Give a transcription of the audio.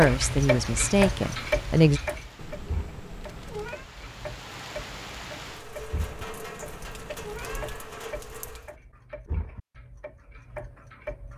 first that he was mistaken.